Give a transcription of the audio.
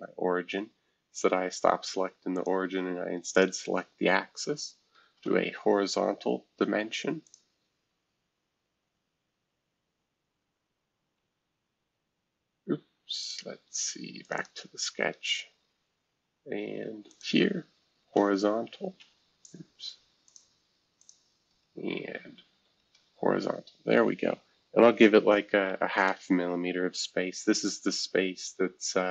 my origin, so that I stop selecting the origin and I instead select the axis, do a horizontal dimension. Oops, let's see, back to the sketch. And here, horizontal. Oops. And horizontal. There we go. And I'll give it like a 0.5 millimeter of space. This is the space that's